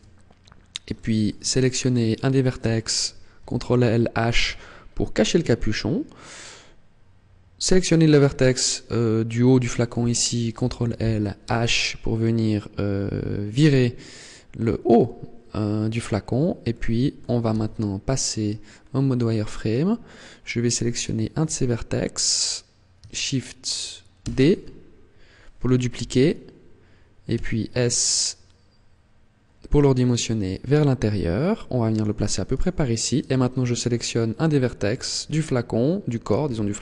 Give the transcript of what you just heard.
Et puis sélectionner un des vertex, CTRL-H pour cacher le capuchon. Sélectionner le vertex du haut du flacon ici, CTRL-H pour venir virer le haut du flacon. Et puis on va maintenant passer en mode wireframe. Je vais sélectionner un de ces vertex, Shift D pour le dupliquer, et puis S pour le redimensionner vers l'intérieur. On va venir le placer à peu près par ici. Et maintenant je sélectionne un des vertex du flacon, du corps, disons du